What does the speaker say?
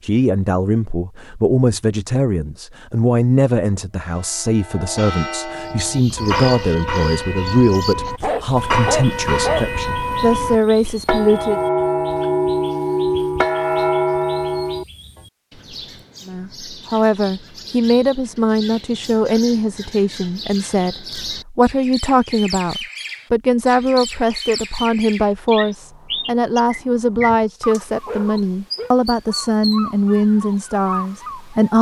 She and Dalrymple were almost vegetarians, and wine never entered the house save for the servants, who seemed to regard their employers with a real but half-contemptuous affection. Thus their race is polluted. However, he made up his mind not to show any hesitation, and said, "What are you talking about?" But Gonzaburo pressed it upon him by force, and at last he was obliged to accept the money. All about the sun and winds and stars, and all